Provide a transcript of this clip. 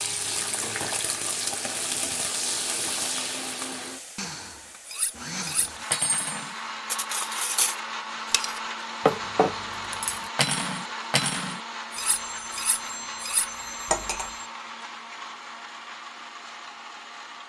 (no speech)